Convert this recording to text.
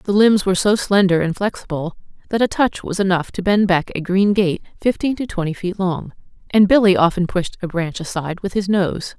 The limbs were so slender and flexible that a touch was enough to bend back a green gate 15 to 20 feet long, and Billy often pushed a branch aside with his nose.